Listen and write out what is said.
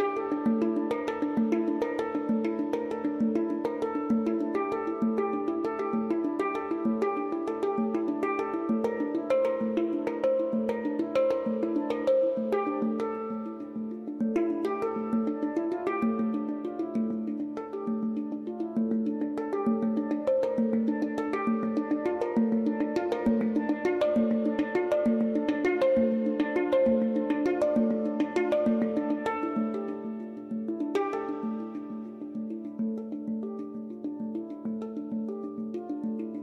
(no speech)